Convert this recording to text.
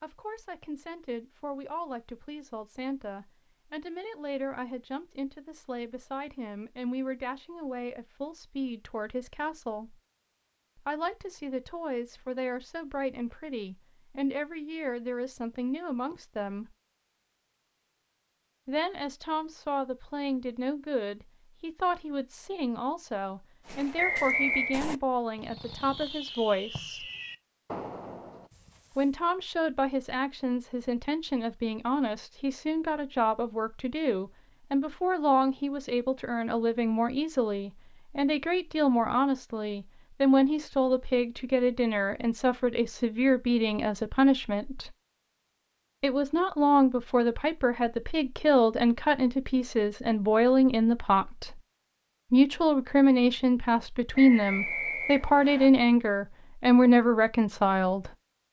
Of course I consented, for we all like to please old Santa, and a minute later I had jumped into the sleigh beside him and we were dashing away at full speed toward his castle. I like to see the toys, for they are so bright and pretty, and every year there is something new amongst them." Then, as Tom saw the playing did no good, he thought he would sing also, and therefore he began bawling at the top of his voice. When Tom showed by his actions his intention of being honest, he soon got a job of work to do, and before long he was able to earn a living more easily, and a great deal more honestly, than when he stole a pig to get a dinner and suffered a severe beating as a punishment. It was not long before the piper had the pig killed and cut into pieces and boiling in the pot. Mutual recrimination passed between them. They parted in anger and were never reconciled.